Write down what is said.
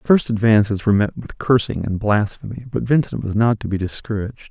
First advances were met with cursing and blasphemy, but Vincent was not to be discouraged.